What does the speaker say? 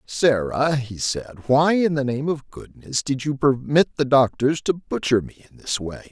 "Sarah," he said, "why in the name of goodness did you permit the doctors to butcher me in this way?